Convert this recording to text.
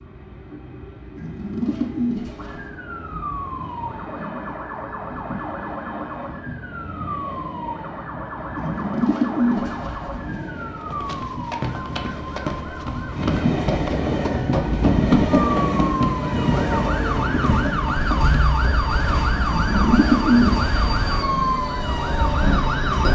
(no speech)